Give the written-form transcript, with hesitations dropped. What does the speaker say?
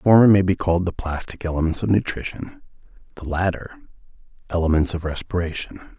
former may be called the plastic elements of nutrition, the latter elements of respiration.